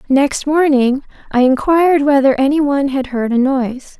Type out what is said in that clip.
Next morning, I inquired whether anyone had heard a noise.